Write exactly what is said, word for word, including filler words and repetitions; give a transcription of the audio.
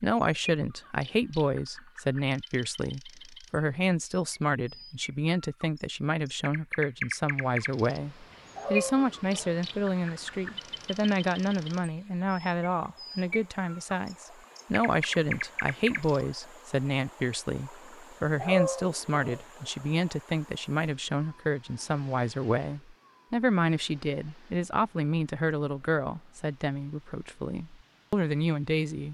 "No, I shouldn't. I hate boys," said Nan fiercely, for her hand still smarted, and she began to think that she might have shown her courage in some wiser way. "It is so much nicer than fiddling in the street, for then I got none of the money, and now I have it all, and a good time besides." "No, I shouldn't. I hate boys," said Nan fiercely, for her hand still smarted, and she began to think that she might have shown her courage in some wiser way. "Never mind if she did. It is awfully mean to hurt a little girl," said Demi reproachfully. "Older than you and Daisy,